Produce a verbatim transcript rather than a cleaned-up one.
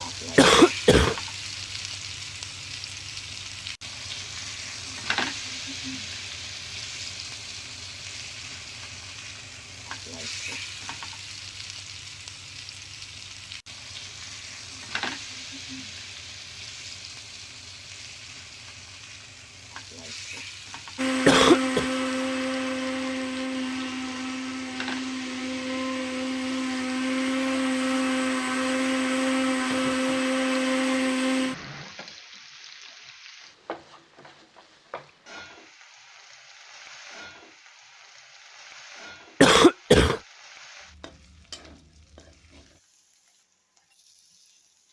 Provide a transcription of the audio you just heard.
(no speech)